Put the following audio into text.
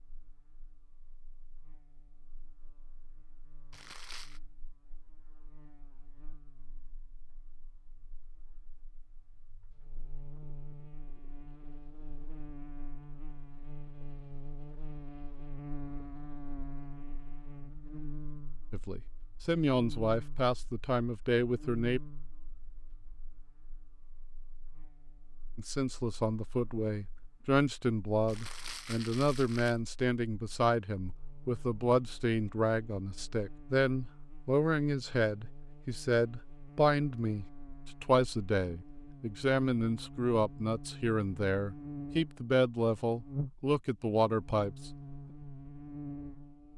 Simeon's wife passed the time of day with her neighbor, senseless on the footway, drenched in blood, and another man standing beside him with a blood-stained rag on a stick. Then, lowering his head, he said, "Bind me twice a day. Examine and screw up nuts here and there. Keep the bed level. Look at the water pipes.